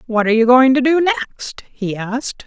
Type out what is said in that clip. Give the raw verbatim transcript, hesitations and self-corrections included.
"What are you going to do next?" he asked.